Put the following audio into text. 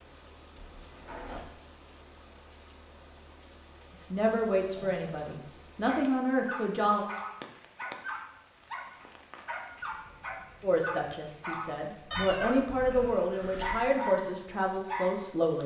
He never waits for anybody. Nothing on earth so jolly. Forest Duchess, he said, nor any part of the world in which hired horses travel so slowly.